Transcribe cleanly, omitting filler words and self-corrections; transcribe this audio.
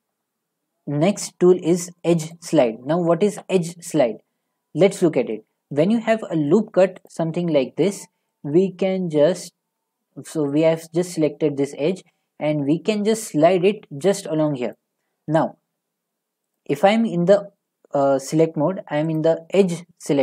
Next tool is edge slide. Now what is edge slide? Let's look at it. When you have a loop cut, something like this, we can just, so we have just selected this edge and we can just slide it just along here. Now if I am in the select mode, I am in the edge select